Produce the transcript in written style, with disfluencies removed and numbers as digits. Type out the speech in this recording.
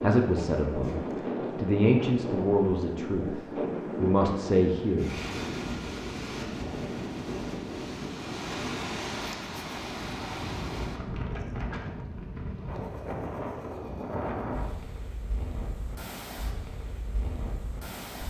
As it was said of them, to the ancients the world was a truth. We must say here,